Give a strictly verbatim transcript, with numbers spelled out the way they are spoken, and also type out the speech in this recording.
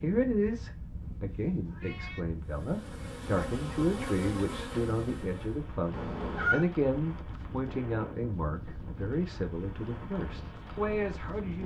"Here it is again!" exclaimed Ella, darting to a tree which stood on the edge of the clump, and again pointing out a mark very similar to the first. "Why, as hard as you